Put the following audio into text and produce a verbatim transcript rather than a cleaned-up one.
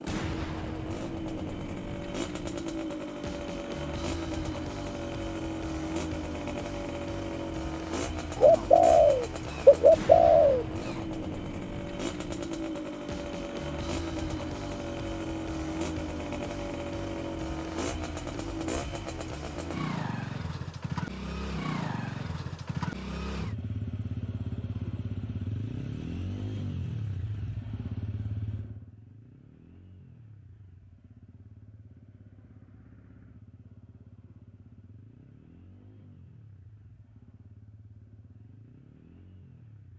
(no speech)